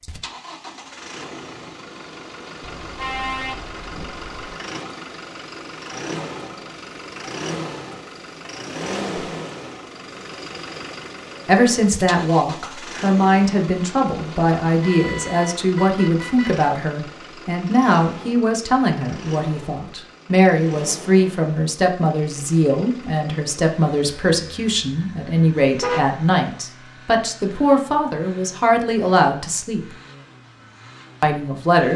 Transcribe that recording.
Ever since that walk, her mind had been troubled by ideas as to what he would think about her, and now he was telling her what he thought. Mary was free from her stepmother's zeal and her stepmother's persecution, at any rate at night. But the poor father was hardly allowed to sleep. Writing of letters